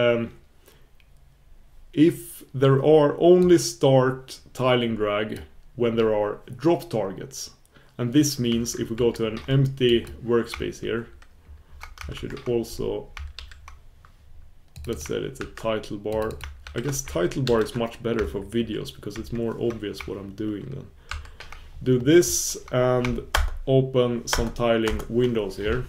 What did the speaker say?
if there are only start tiling drag when there are drop targets. And this means if we go to an empty workspace here, I should also, let's say it's a title bar. I guess title bar is much better for videos because it's more obvious what I'm doing then. Do this and open some tiling windows here.